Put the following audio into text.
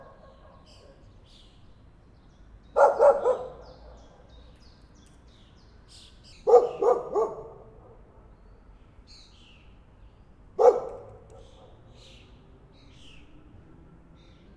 (no speech)